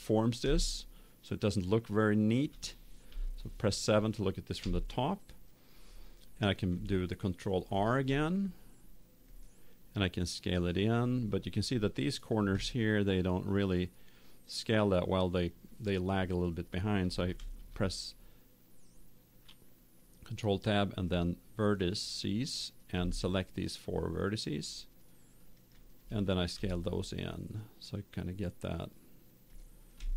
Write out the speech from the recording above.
deforms this, so it doesn't look very neat. So press 7 to look at this from the top. And I can do the Control R again. And I can scale it in, but you can see that these corners here, they don't really scale that well. They lag a little bit behind, so I press Control Tab and then Vertices and select these 4 vertices. And then I scale those in, so I kind of get that